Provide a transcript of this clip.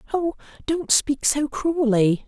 "Oh, don't speak so cruelly,"